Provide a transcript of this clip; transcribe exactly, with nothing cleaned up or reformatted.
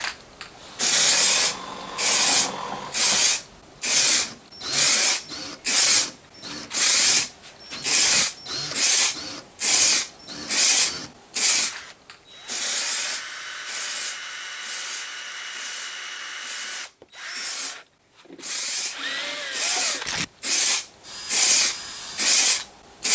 (no speech)